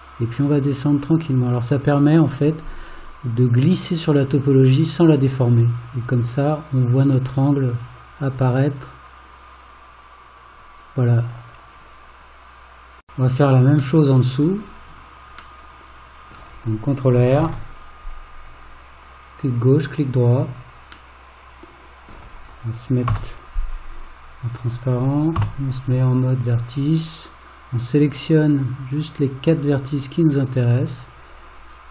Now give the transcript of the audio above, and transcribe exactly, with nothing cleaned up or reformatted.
Et puis on va descendre tranquillement. Alors ça permet en fait de glisser sur la topologie sans la déformer. Et comme ça, on voit notre angle apparaître. Voilà. On va faire la même chose en dessous. Donc contrôle R. Clic gauche, clic droit. On va se mettre en transparent. On se met en mode vertice. On sélectionne juste les quatre vertices qui nous intéressent.